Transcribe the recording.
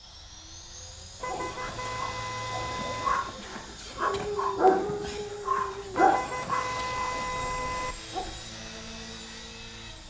(no speech)